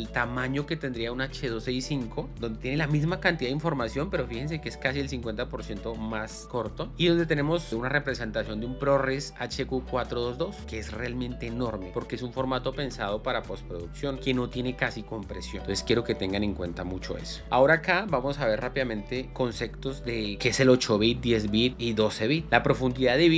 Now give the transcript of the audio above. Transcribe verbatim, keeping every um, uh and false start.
el tamaño que tendría un H doscientos sesenta y cinco, donde tiene la misma cantidad de información, pero fíjense que es casi el cincuenta por ciento más corto, y donde tenemos una representación de un ProRes H Q cuatrocientos veintidós, que es realmente enorme, porque es un formato pensado para postproducción, que no tiene casi compresión. Entonces quiero que tengan en cuenta mucho eso. Ahora acá vamos a ver rápidamente conceptos de qué es el ocho bit, diez bit y doce bit. La profundidad de bit